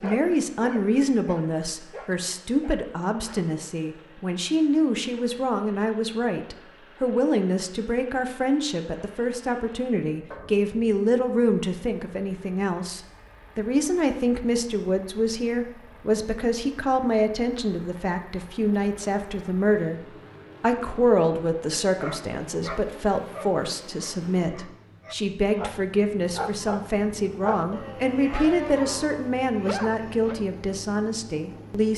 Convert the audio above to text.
Mary's unreasonableness, her stupid obstinacy when she knew she was wrong and I was right, her willingness to break our friendship at the first opportunity gave me little room to think of anything else. The reason I think Mr. Woods was here was because he called my attention to the fact a few nights after the murder. I quarreled with the circumstances, but felt forced to submit. She begged forgiveness for some fancied wrong, and repeated that a certain man was not guilty of dishonesty. Lee